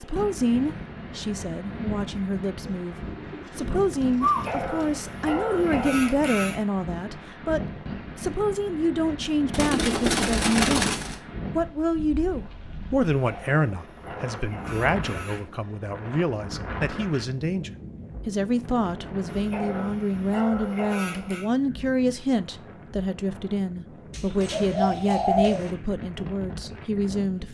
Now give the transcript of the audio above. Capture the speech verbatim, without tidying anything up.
Supposing, she said, watching her lips move. Supposing, of course, I know you are getting better and all that, but supposing you don't change back if this does move on, what will you do? More than one aeronaut has been gradually overcome without realizing that he was in danger. His every thought was vainly wandering round and round the one curious hint that had drifted in, but which he had not yet been able to put into words. He resumed